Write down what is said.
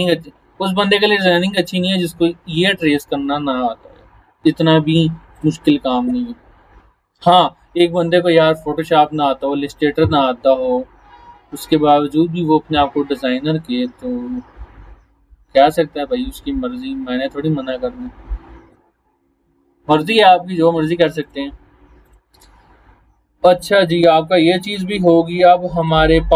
उस बंदे के लिए डिजाइनिंग अच्छी नहीं है जिसको ये ट्रेस करना ना आता है, इतना भी मुश्किल काम नहीं है। हाँ, एक बंदे को यार फोटोशॉप ना आता हो, इलस्ट्रेटर ना आता हो, उसके बावजूद भी वो अपने आप को डिज़ाइनर के, तो कह सकता है भाई उसकी मर्जी, मैंने थोड़ी मना कर दी। मर्जी है आपकी, जो मर्जी कर सकते हैं। अच्छा जी, आपका ये चीज़ भी होगी। अब हमारे